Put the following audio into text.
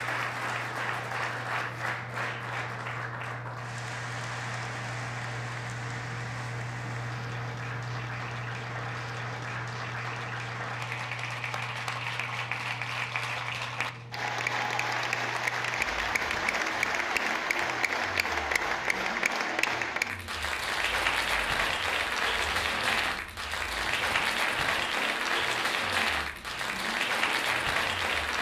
(no speech)